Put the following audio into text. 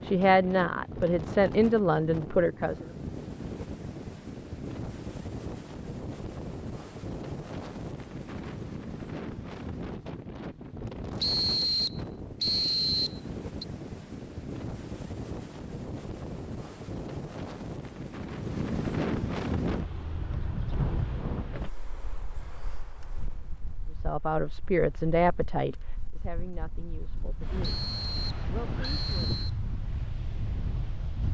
She had not, but had sent into London to put her cousin. Herself out of spirits and appetite, as having nothing useful to do. Well, please,